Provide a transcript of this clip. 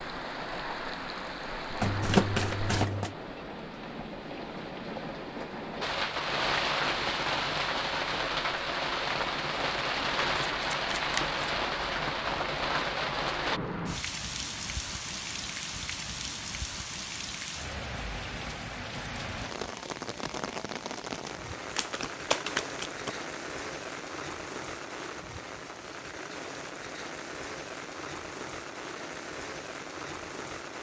(no speech)